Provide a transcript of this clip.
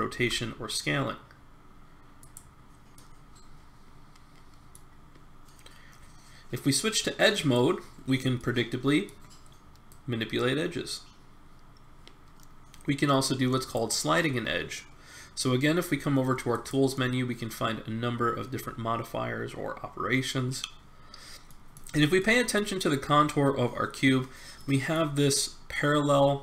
rotation or scaling. If we switch to edge mode, we can predictably manipulate edges. We can also do what's called sliding an edge. So again, if we come over to our tools menu, we can find a number of different modifiers or operations. And if we pay attention to the contour of our cube, we have this parallel